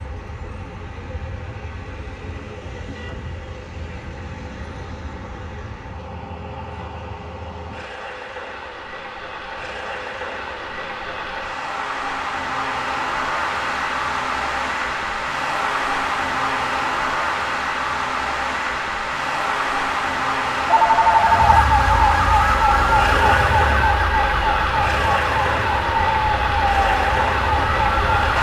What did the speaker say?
(no speech)